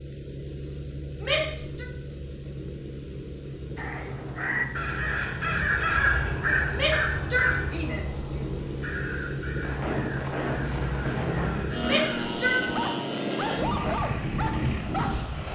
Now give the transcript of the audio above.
(no speech)